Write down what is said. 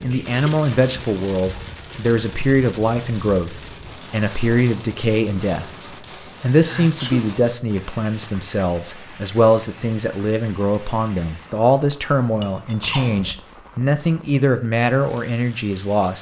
In the animal and vegetable world, there is a period of life and growth, and a period of decay and death. And this seems to be the destiny of planets themselves, as well as the things that live and grow upon them. With all this turmoil and change, nothing either of matter or energy is lost.